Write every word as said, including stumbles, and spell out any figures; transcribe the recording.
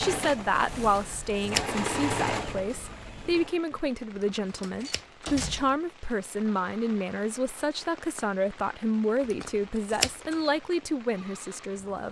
She said that, while staying at some seaside place, they became acquainted with a gentleman, whose charm of person, mind, and manners was such that Cassandra thought him worthy to possess and likely to win her sister's love.